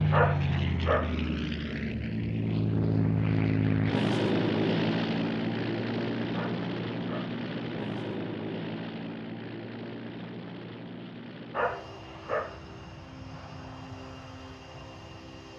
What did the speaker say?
(no speech)